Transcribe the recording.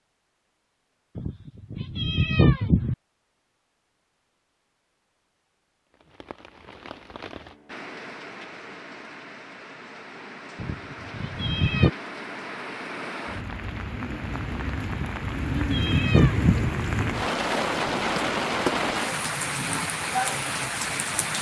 (no speech)